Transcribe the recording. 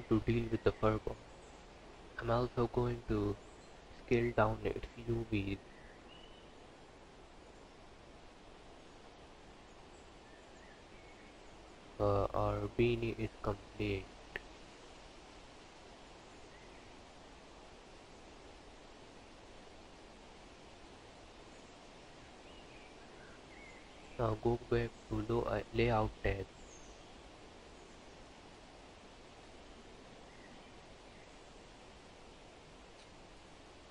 to deal with the furball. I'm also going to scale down its UVs our beanie is complete. Now go back to layout tab.